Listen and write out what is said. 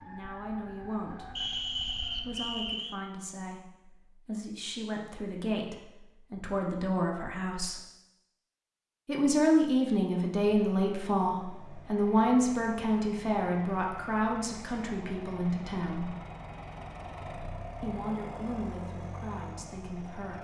Now I know you won't, was all he could find to say, as she went through the gate and toward the door of her house. It was early evening of a day in the late fall, and the Winesburg County Fair had brought crowds of country people into town. He wandered gloomily through the crowds, thinking of her.